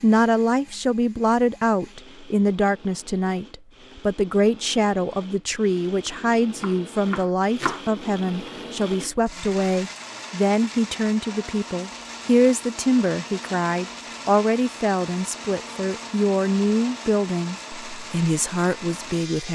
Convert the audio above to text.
Not a life shall be blotted out in the darkness tonight, but the great shadow of the tree which hides you from the light of heaven shall be swept away. Then he turned to the people. Here is the timber, he cried, already felled and split for your new building. And his heart was big with